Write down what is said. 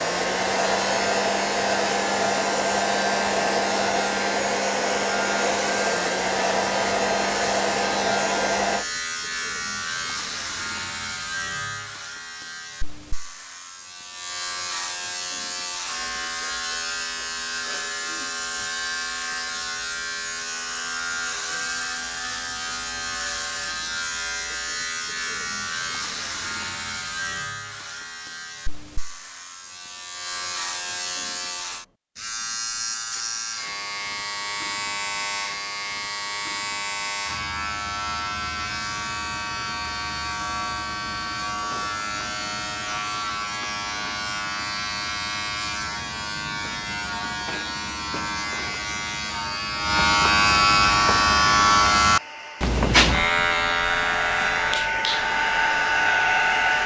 (no speech)